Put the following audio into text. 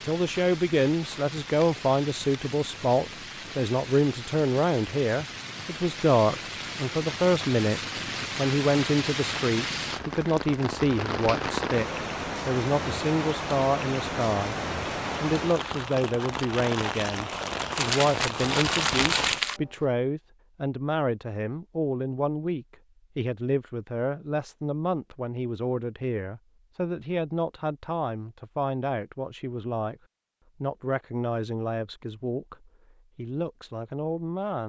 Till the show begins, let us go and find a suitable spot. There's not room to turn round here. It was dark, and for the first minute, when he went into the street, he could not even see his white stick. There was not a single star in the sky, and it looked as though there would be rain again. His wife had been introduced, betrothed, and married to him all in 1 week. He had lived with her less than a month when he was ordered here, so that he had not had time to find out what she was like. Not recognizing Laevsky's walk, "He looks like an old man!"